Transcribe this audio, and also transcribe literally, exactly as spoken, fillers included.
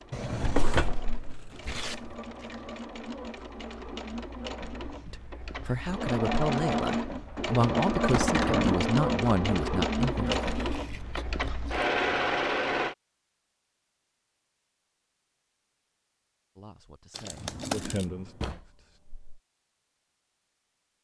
For how could I repel Layla? Among all the Kosika, there was not one who was not infinite. Lost what to say. Dependence.